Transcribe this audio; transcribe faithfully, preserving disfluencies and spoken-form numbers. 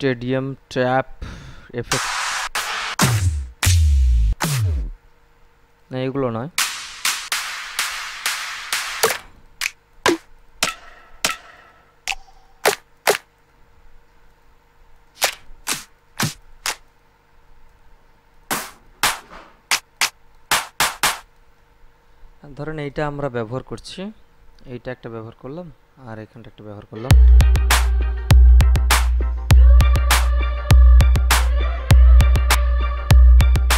Stadium trap FX না, এগুলো নয়। ধরেন এইটা আমরা ব্যবহার করছি, এইটা একটা ব্যবহার করলাম আর এখানটা একটা ব্যবহার করলাম।